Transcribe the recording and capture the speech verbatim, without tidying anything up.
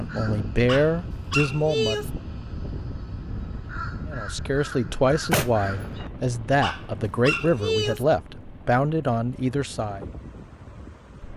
Only bare, dismal mud, you know, scarcely twice as wide as that of the great river we had left, bounded on either side